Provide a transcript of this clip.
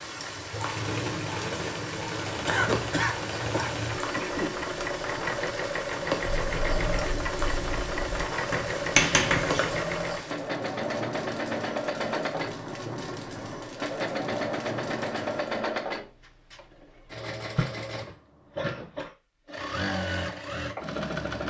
(no speech)